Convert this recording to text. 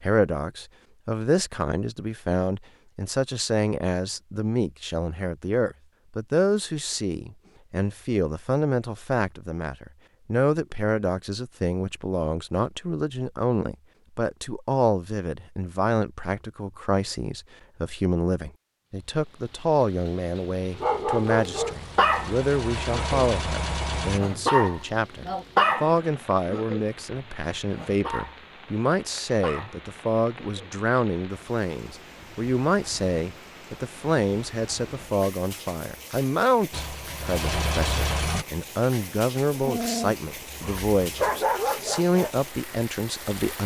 paradox of this kind is to be found in such a saying as, "The meek shall inherit the earth." But those who see and feel the fundamental fact of the matter know that paradox is a thing which belongs not to religion only, but to all vivid and violent practical crises of human living. They took the tall young man away to a magistrate, whither we shall follow him in an ensuing chapter. Fog and fire were mixed in a passionate vapor. You might say that the fog was drowning the flames, or you might say that the flames had set the fog on fire. "I mount!" cried the professor, in ungovernable excitement to the voyagers, sealing up the entrance of the